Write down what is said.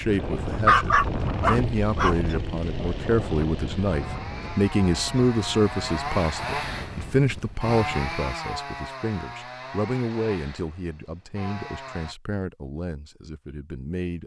shape with the hatchet. Then he operated upon it more carefully with his knife, making as smooth a surface as possible. He finished the polishing process with his fingers, rubbing away until he had obtained as transparent a lens as if it had been made